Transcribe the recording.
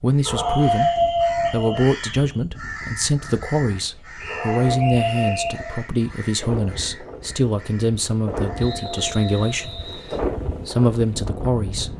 When this was proven, they were brought to judgment and sent to the quarries for raising their hands to the property of His Holiness. Still, I condemn some of the guilty to strangulation, some of them to the quarries,